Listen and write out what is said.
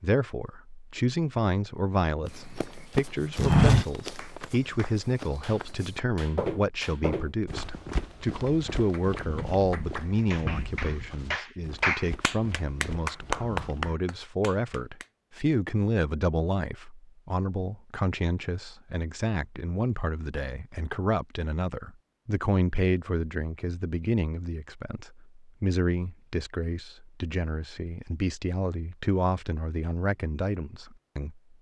Therefore, choosing vines or violets, pictures or pencils, each with his nickel helps to determine what shall be produced. To close to a worker all but the menial occupations is to take from him the most powerful motives for effort. Few can live a double life, honorable, conscientious, and exact in one part of the day and corrupt in another. The coin paid for the drink is the beginning of the expense. Misery, disgrace, degeneracy, and bestiality too often are the unreckoned items.